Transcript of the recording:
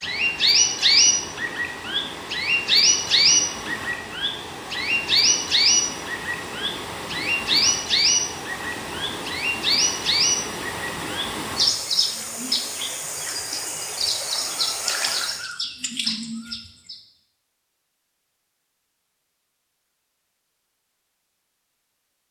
(no speech)